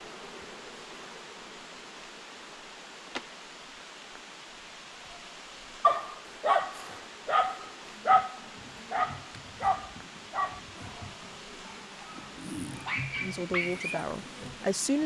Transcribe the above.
Or the water barrel. As soon